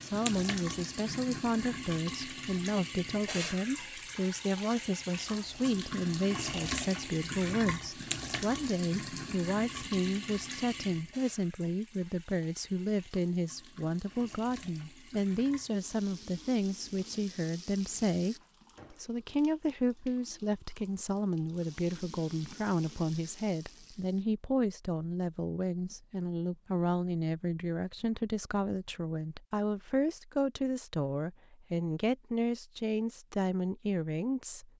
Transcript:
Solomon was especially fond of birds and loved to talk with them because their voices were so sweet and they spoke such beautiful words. One day the wise king was chatting pleasantly with the birds who lived in his wonderful garden, and these are some of the things which he heard them say. So the king of the Hoopoes left King Solomon with a beautiful golden crown upon his head. Then he poised on level wings and looked around in every direction to discover the truant. "I will first go to the store and get Nurse Jane's diamond earrings,"